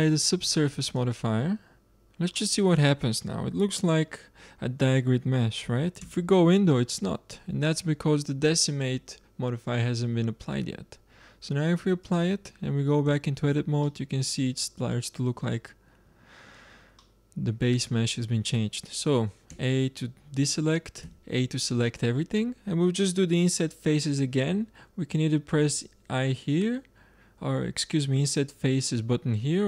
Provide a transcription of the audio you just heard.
the subsurface modifier. Let's just see what happens now. It looks like a diagrid mesh, right? If we go in though, it's not. And that's because the decimate modifier hasn't been applied yet. So now if we apply it and we go back into edit mode, you can see it starts to look like the base mesh has been changed. So A to deselect, A to select everything, and we'll just do the inset faces again. We can either press I here, or excuse me, inset faces button here,